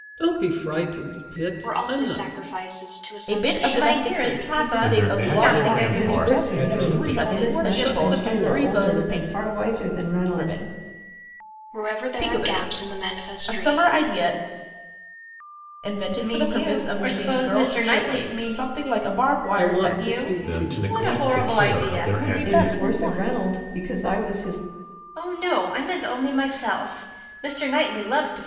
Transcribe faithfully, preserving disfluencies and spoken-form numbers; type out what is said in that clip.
Don't be frightened, Pit. We're also sacrifices to a A bit of my dearest Papa of blocking it for three buses, a shovel, and three bows of paint. Far wiser than Ron Ribbon. Wherever there are gaps in the manifest dream. A summer idea invented for the purpose of making girls Mister Knightley to me something like a barbed wire fence. What a horrible idea. That's worse than Reynold, because I was his... Oh no, I meant only myself. Mister Knightley loves to